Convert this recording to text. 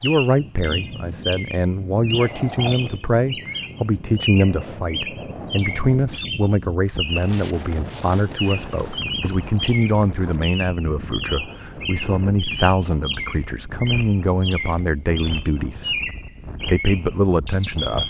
"You are right, Perry," I said, "and while you are teaching them to pray, I'll be teaching them to fight. And between us, we'll make a race of men that will be an honor to us both." As we continued on through the main avenue of Phutra, we saw many thousand of the creatures coming and going upon their daily duties. They paid but little attention to us,